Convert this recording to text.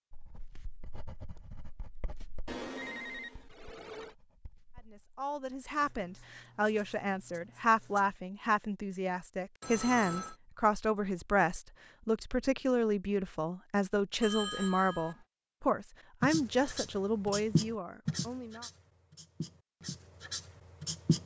All that has happened, Alyosha answered, half laughing, half enthusiastic. His hands, crossed over his breast, looked particularly beautiful, as though chiseled in marble. Of course, I'm just such a little boy as you are, only not...